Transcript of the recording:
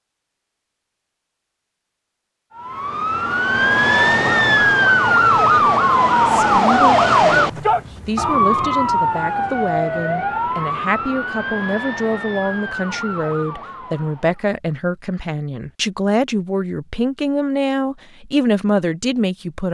These were lifted into the back of the wagon, and a happier couple never drove along the country road than Rebecca and her companion. "Aren't you glad you wore your pink gingham now, even if Mother did make you put